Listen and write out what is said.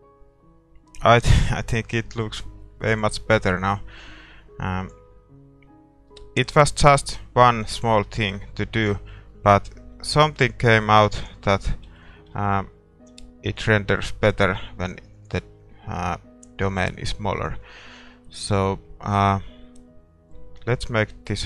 I think it looks way much better now. It was just one small thing to do, but something came out that it renders better when the domain is smaller. So let's make this